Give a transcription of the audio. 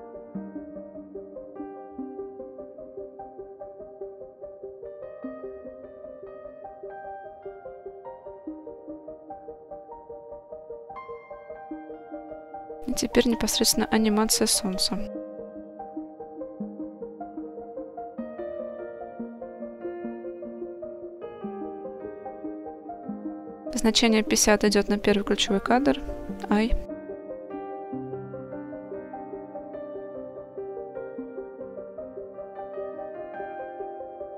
И теперь непосредственно анимация солнца. Значение 50 идет на первый ключевой кадр. I.